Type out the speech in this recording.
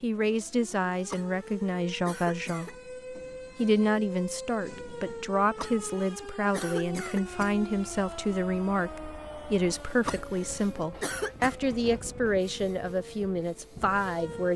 He raised his eyes and recognized Jean Valjean. He did not even start, but dropped his lids proudly and confined himself to the remark, "It is perfectly simple." After the expiration of a few minutes, 5 were